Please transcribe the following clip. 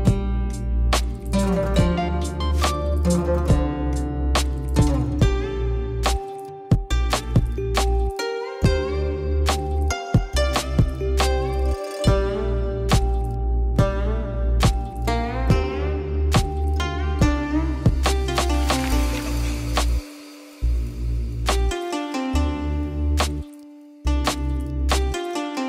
(no speech)